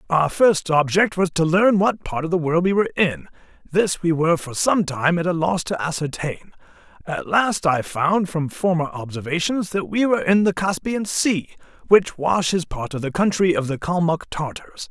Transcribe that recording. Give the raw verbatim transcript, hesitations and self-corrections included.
Our first object was to learn what part of the world we were in. This we were for some time at a loss to ascertain. At last I found from former observations that we were in the Caspian Sea, which washes part of the country of the Kalmuck Tartars.